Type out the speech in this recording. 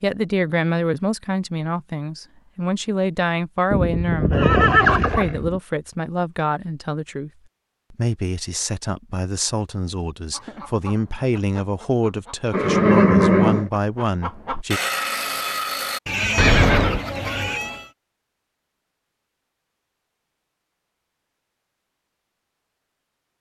Yet the dear grandmother was most kind to me in all things, and when she lay dying far away in Nuremberg, she prayed that little Fritz might love God and tell the truth. Maybe it is set up by the Sultan's orders for the impaling of a horde of Turkish robbers one by one.